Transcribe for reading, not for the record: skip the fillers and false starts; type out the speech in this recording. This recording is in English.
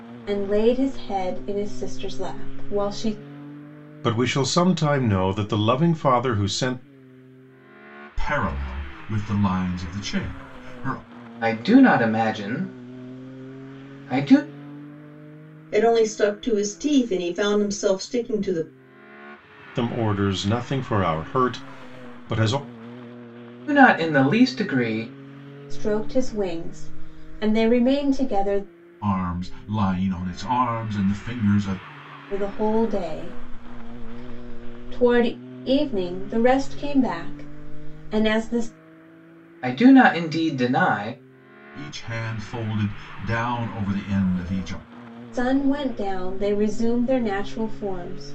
and laid his head in his sister's lap, while she... But we shall sometime know that the loving Father who sent... Parallel with the lines of the chair. I do not imagine... It only stuck to his teeth, and he found himself sticking to the... Them orders nothing for our hurt, but has... Do not in the least agree... Stroked his wings, and they remained together... Arms lying on its arms, and the fingers of... For the whole day. Toward evening, the rest came back, and as this... I do not indeed deny... Each hand folded down over the end of each arm. Sun went down, they resumed their natural forms.